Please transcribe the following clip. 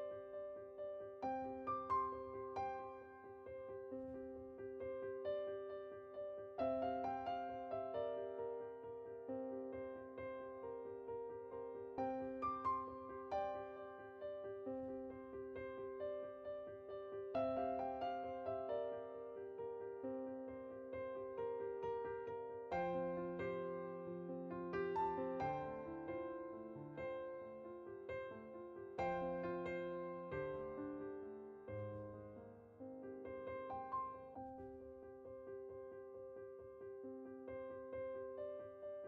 (no speech)